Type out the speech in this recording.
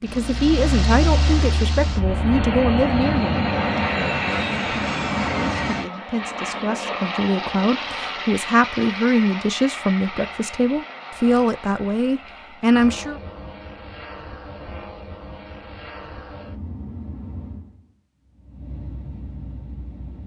Because if he isn't, I don't think it's respectable for you to go and live near him. To the intense disgust of Julia Cloud, who was happily hurrying the dishes from the breakfast table, feel it that way, and I'm sure...